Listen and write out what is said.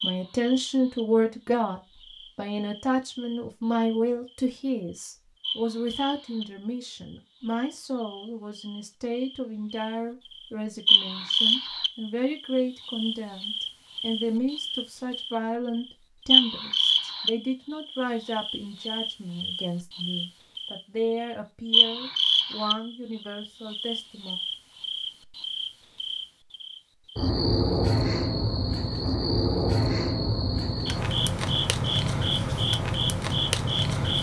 my attention toward God by an attachment of my will to His was without intermission. My soul was in a state of entire resignation and very great content. In the midst of such violent tempests, they did not rise up in judgment against me, but there appeared one universal testimony.